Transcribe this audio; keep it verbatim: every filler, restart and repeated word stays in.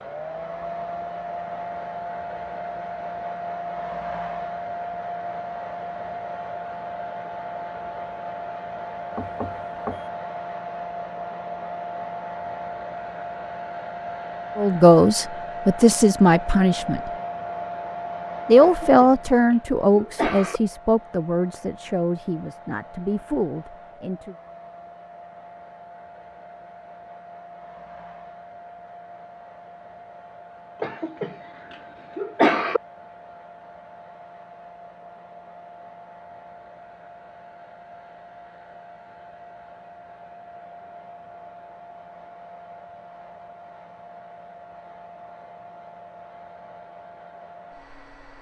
Goes, but this is my punishment. The old fellow turned to Oakes as he spoke the words that showed he was not to be fooled into